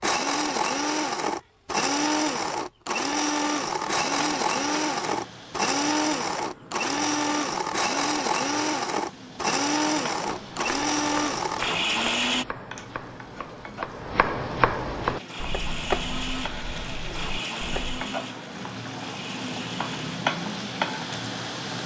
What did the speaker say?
(no speech)